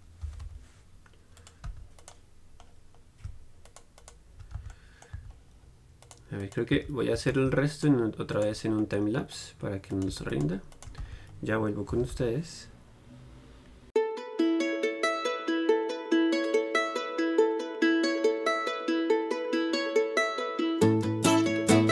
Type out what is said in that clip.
A ver, creo que voy a hacer el resto otra vez en un timelapse para que no nos rinda. Ya vuelvo con ustedes.